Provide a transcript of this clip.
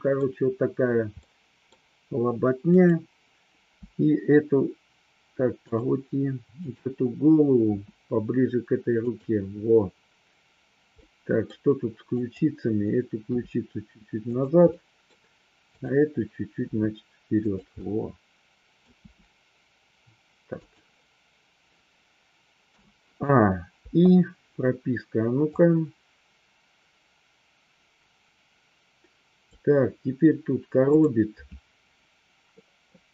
короче, вот такая лоботня. И эту так погути, эту голову поближе к этой руке. Вот. Так, что тут с ключицами? Эту ключицу чуть-чуть назад, а эту чуть-чуть, значит, вперед. Вот. Так. И прописка. А ну-ка. Так, теперь тут коробит.